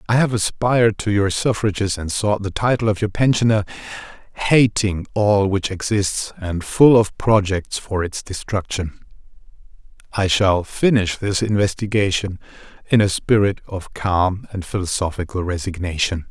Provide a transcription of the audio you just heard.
I have aspired to your suffrages and sought the title of your pensioner, hating all which exists and full of projects for its destruction. I shall finish this investigation in a spirit of calm and philosophical resignation.